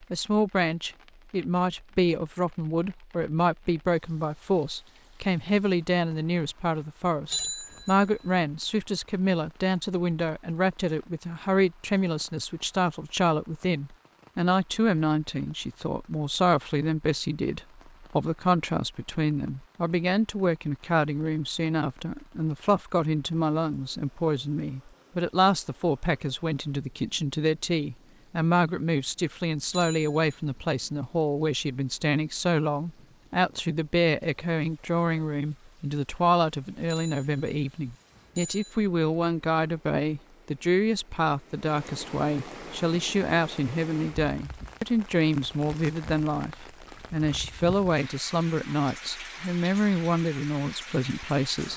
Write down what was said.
A small branch, it might be of rotten wood, or it might be broken by force, came heavily down in the nearest part of the forest. Margaret ran, swift as Camilla, down to the window, and rapped at it with a hurried tremulousness which startled Charlotte within. "And I too am 19, she thought, more sorrowfully than Bessie did, of the contrast between them. I began to work in a carding room soon after, and the fluff got into my lungs and poisoned me. But at last the 4 packers went into the kitchen to their tea, and Margaret moved stiffly and slowly away from the place in the hall where she had been standing so long, out through the bare, echoing drawing room, into the twilight of an early November evening. Yet if we will one guide obey, the dreariest path, the darkest way, shall issue out in heavenly day, but in dreams more vivid than life." And as she fell away to slumber at nights, her memory wandered in all its pleasant places,